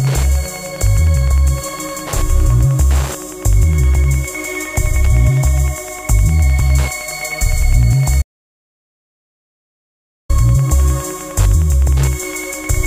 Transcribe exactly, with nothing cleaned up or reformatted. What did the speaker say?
(no speech)